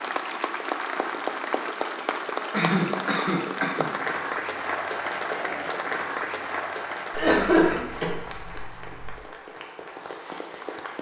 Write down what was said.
(no speech)